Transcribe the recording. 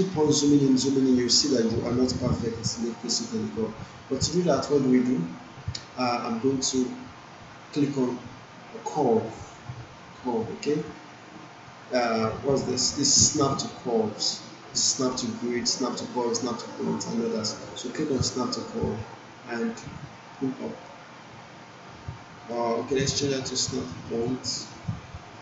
keep on zooming in, you see that you are not perfect. Make this you can go. But to do that, what do? I'm going to click on curve. Okay. What's this? This is snap to curves. This is snap to grid, snap to curve, snap to point, and others. So click on snap to curve and pull up. Okay, let's change that to snap to point.